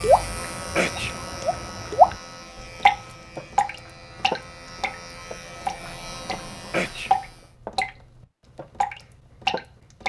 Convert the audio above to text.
(no speech)